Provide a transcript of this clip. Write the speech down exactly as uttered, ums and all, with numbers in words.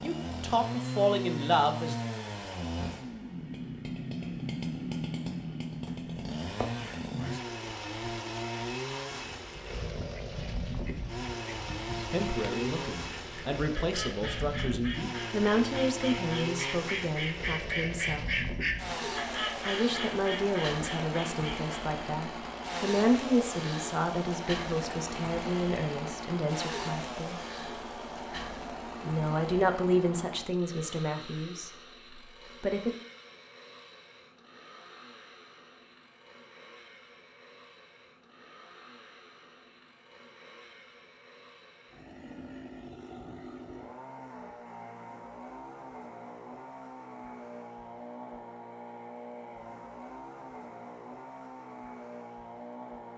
You taught me falling in love is temporary looking and replaceable structures indeed. The mountaineer's companion spoke again, half to himself. I wish that my dear ones had a resting place like that. The man from the city saw that his big host was terribly in earnest, and answered quietly, "No, I do not believe in such things, Mister Matthews. But if it